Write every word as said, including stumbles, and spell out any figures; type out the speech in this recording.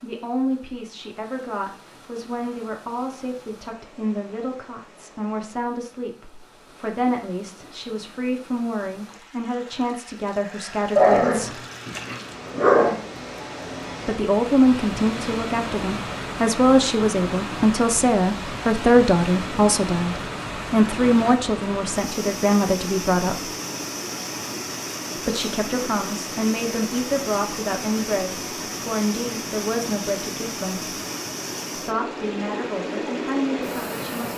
The only peace she ever got was when they were all safely tucked in their little cots and were sound asleep, for then at least she was free from worry and had a chance to gather her scattered wits. But the old woman continued to look after them as well as she was able until Sarah, her third daughter, also died, and three more children were sent to their grandmother to be brought up. But she kept her promise and made them eat their broth without any bread, for indeed there was no bread to give them. Thought the matter over, and finally decided she must